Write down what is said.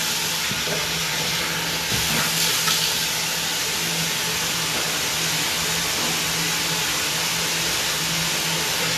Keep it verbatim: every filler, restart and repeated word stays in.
(no speech)